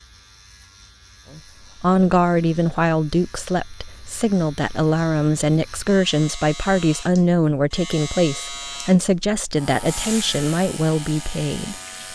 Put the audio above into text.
On guard even while Duke slept, signaled that alarums and excursions by parties unknown were taking place, and suggested that attention might well be paid.